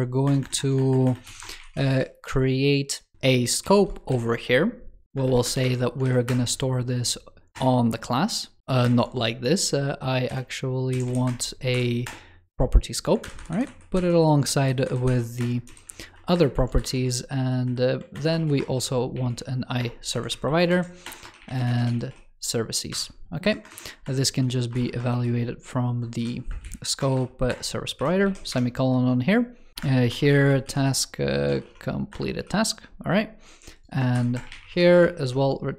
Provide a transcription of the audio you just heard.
We're going to create a scope over here. We'll say that we're going to store this on the class, not like this. I actually want a property scope. All right, put it alongside with the other properties, and then we also want an iService provider and services. Okay, this can just be evaluated from the scope service provider, semicolon on here. Here task completed task. All right, and here as well